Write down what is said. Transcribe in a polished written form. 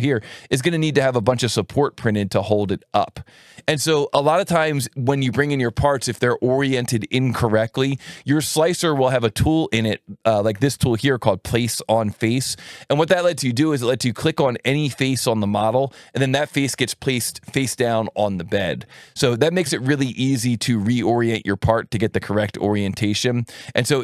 here is going to need to have a bunch of support printed to hold it up. And so a lot of times when you bring in your parts, if they're oriented incorrectly, your slicer will have a tool in it, like this tool here called Place on Face. And what that lets you do is it lets you click on any face on the model, and then that face gets placed face down on the bed. So that makes it really easy to reorient your part to get the correct orientation. And so